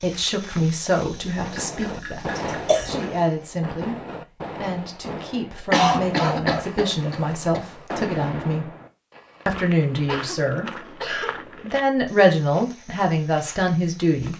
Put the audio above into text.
"It shook me so to have to speak of that," she added simply, "and to keep from making an exhibition of myself took it out of me." "Good afternoon to you, sir." Then Reginald, having thus done his duty,